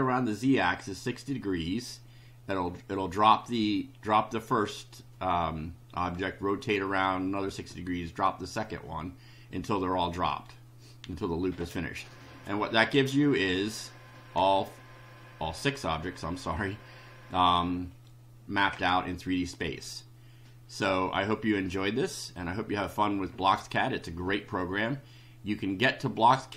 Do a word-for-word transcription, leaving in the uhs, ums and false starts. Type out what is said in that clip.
around the z-axis sixty degrees. It'll it'll drop the drop the first um, object, rotate around another sixty degrees, drop the second one until they're all dropped, until the loop is finished. And what that gives you is all all six objects. I'm sorry, um, mapped out in three D space. So I hope you enjoyed this, and I hope you have fun with BloxCAD. It's a great program. You can get to BloxCAD